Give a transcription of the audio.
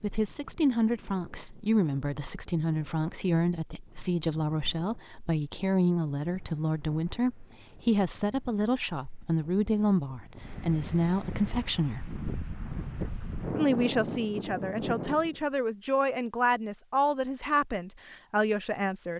With his 1,600 francs, you remember the 1,600 francs he earned at the siege of La Rochelle by carrying a letter to Lord de Winter, he has set up a little shop on the Rue des Lombards, and is now a confectioner. Only we shall see each other, and shall tell each other with joy and gladness all that has happened, Alyosha answered,